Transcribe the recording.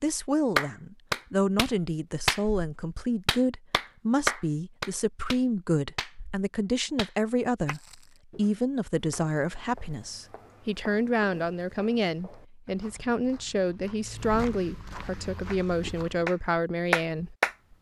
This will, then, though not indeed the sole and complete good, must be the supreme good and the condition of every other, even of the desire of happiness. He turned round on their coming in, and his countenance showed that he strongly partook of the emotion which overpowered Marianne.